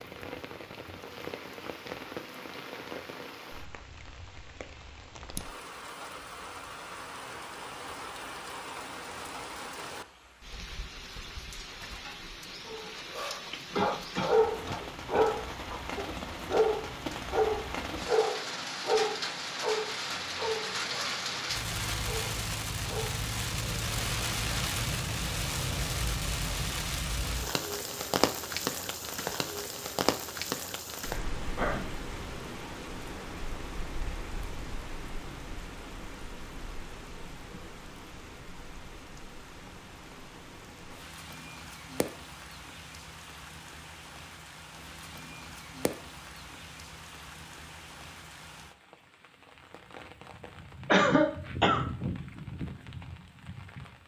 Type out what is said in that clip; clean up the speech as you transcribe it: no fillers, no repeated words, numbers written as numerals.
(no speech)